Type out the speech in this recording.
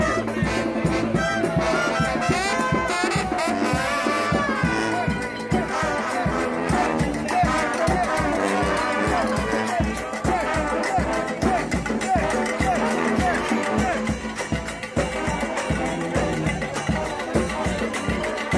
(no speech)